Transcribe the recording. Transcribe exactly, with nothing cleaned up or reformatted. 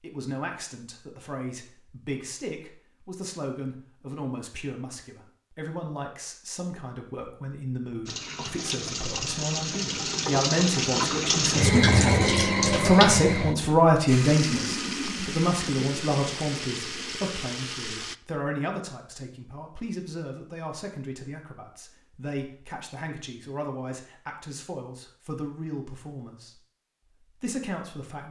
It was no accident that the phrase "big stick" was the slogan of an almost pure muscular. Everyone likes some kind of work when in the mood, if it serves a purpose, why not do it? The alimentive wants richness and sweetness. The thoracic wants variety and daintiness, but the muscular wants large quantities of plain food. If there are any other types taking part, please observe that they are secondary to the acrobats. They catch the handkerchiefs or otherwise act as foils for the real performers. This accounts for the fact